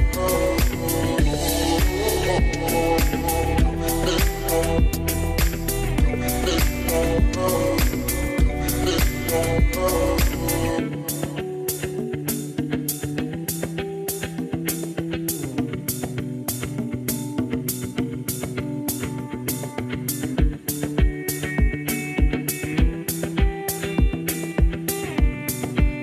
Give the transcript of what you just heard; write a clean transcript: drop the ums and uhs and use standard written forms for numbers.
(no speech)